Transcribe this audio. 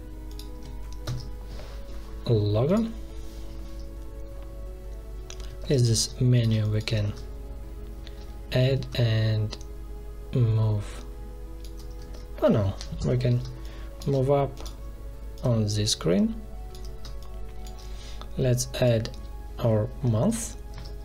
logo. Is this menu we can add and move. Oh no, we can move up on this screen. Let's add our month.